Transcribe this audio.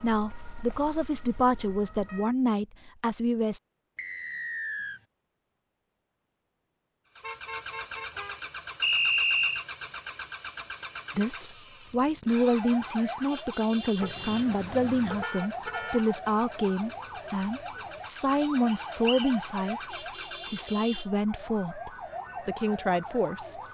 Now, the cause of his departure was that one night, as we were this wise Nur al-Din ceased not to counsel his son Badr al-Din Hasan till his hour came, and, sighing one sobbing sigh, his life went forth. The king tried force,